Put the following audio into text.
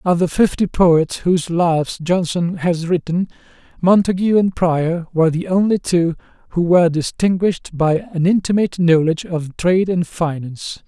Of the 50 poets whose lives Johnson has written, Montague and Prior were the only two who were distinguished by an intimate knowledge of trade and finance.